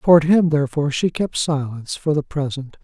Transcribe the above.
Toward him, therefore, she kept silence for the present.